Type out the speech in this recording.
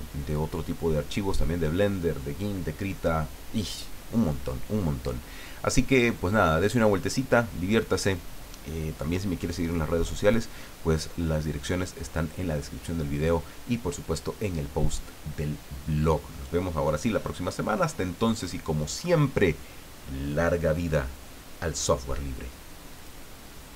de otro tipo de archivos también, de Blender, de GIMP, de Krita, y un montón. Así que pues nada, dése una vueltecita, diviértase. También si me quiere seguir en las redes sociales, pues las direcciones están en la descripción del video y por supuesto en el post del blog. Nos vemos ahora sí la próxima semana. Hasta entonces, y como siempre, larga vida al software libre.